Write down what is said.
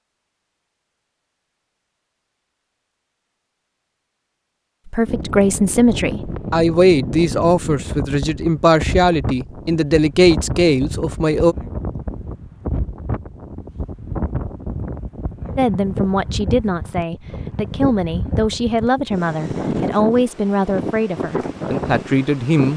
Perfect grace and symmetry. I weighed these offers with rigid impartiality in the delicate scales of my own. Said then from what she did not say, that Kilmeny, though she had loved her mother, had always been rather afraid of her, and had treated him